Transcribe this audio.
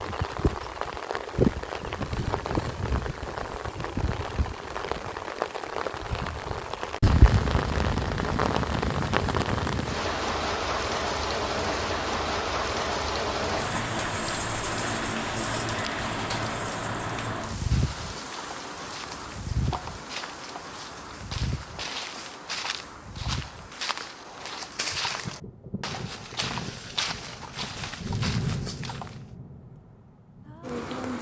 (no speech)